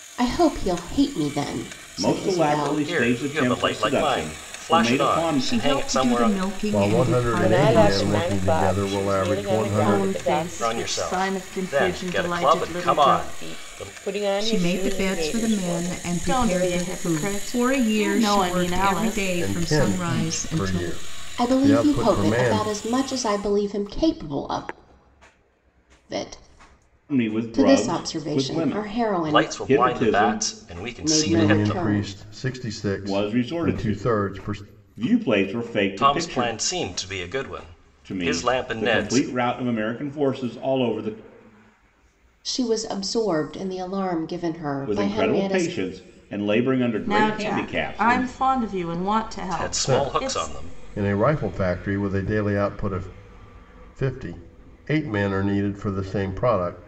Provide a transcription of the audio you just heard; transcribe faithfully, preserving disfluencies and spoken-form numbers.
I hope he'll hate me then. Most elaborately staged attempts at seduction were made upon me. And hang it somewhere on. While one hundred eighty men working together will average one hundred. Run yourself. Then get a club and come on. She made the beds for the men and prepared their food. For a year, she worked every day from sunrise until... I believe you hope it about as much as I believe him capable of it. Me with to this observation, our heroine lights will blind the bats, and we can see the hypnotism. Increased sixty-six was resorted to. Two-thirds per viewplates were faked. Tom's plan seemed to be a good one. To me, his lamp and the Ned's complete rout of American forces all over the. She was absorbed in the alarm given her with by incredible Henrietta's... patience and laboring under great now, handicaps. Jack, I'm fond of you and want to help. Had small hooks it's... on them. In a rifle factory with a daily output of fifty, eight men are needed for the same product.